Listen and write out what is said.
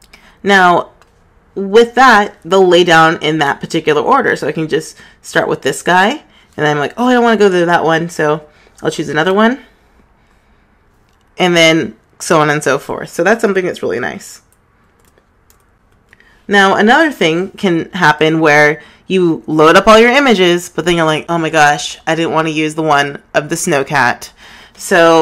Now, with that, they'll lay down in that particular order. So I can just start with this guy, and then I'm like, oh, I don't want to go to that one, so I'll choose another one, and then so on and so forth. So that's something that's really nice. Now, another thing can happen where you load up all your images, but then you're like, oh my gosh, I didn't want to use the one of the snowcat. So